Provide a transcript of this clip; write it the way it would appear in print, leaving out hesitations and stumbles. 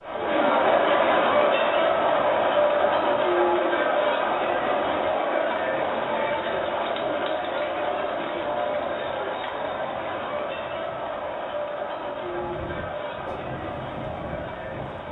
(no speech)